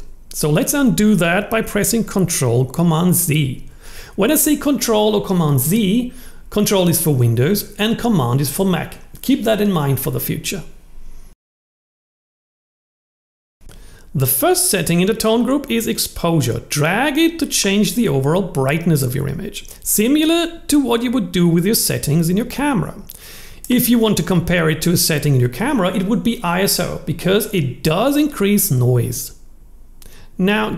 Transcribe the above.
So let's undo that by pressing Ctrl Command Z. When I say Ctrl or Command Z, Control is for Windows and Command is for Mac. Keep that in mind for the future. The first setting in the tone group is exposure. Drag it to change the overall brightness of your image, similar to what you would do with your settings in your camera. If you want to compare it to a setting in your camera, it would be ISO, because it does increase noise. Now,